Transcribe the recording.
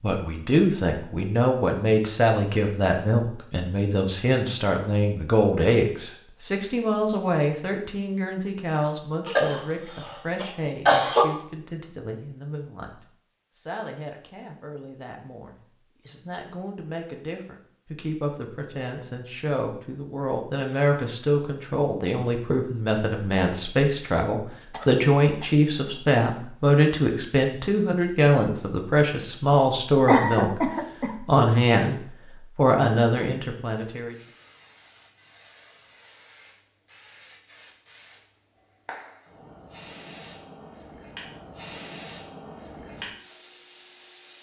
But we do think we know what made Sally give that milk, and made those hens start laying the gold eggs. 60 miles away, 13 Guernsey cows munched a rick of fresh hay and chewed contentedly in the moonlight. Sally had a calf early that morning. Isn't that going to make a difference? To keep up the pretense and show to the world that America still controlled the only proven method of manned space travel, the Joint Chiefs of Staff voted to expend 200 gallons of the precious small store of milk on hand for another interplanetary.